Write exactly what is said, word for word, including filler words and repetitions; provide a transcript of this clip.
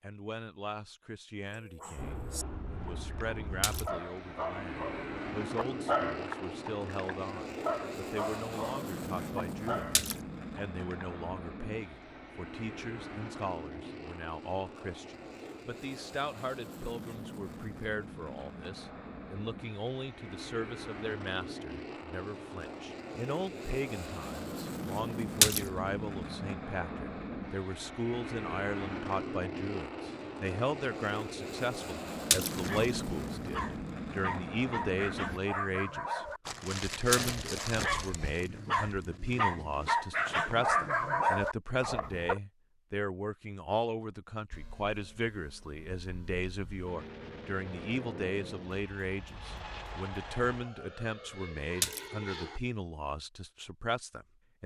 And when at last Christianity came and was spreading rapidly over the land, those old schools were still held on, but they were no longer taught by Jews, and they were no longer pagan, for teachers and scholars were now all Christians. But these stout-hearted pilgrims were prepared for all this, and looking only to the service of their master, never flinched. In old pagan times, long before the arrival of Saint Patrick, there were schools in Ireland taught by Druids. They held their ground successfully, as the lay schools did, during the evil days of later ages, when determined attempts were made under the penal laws to suppress them. And at the present day, they are working all over the country quite as vigorously as in days of yore, during the evil days of later ages, when determined attempts were made under the penal laws to suppress them.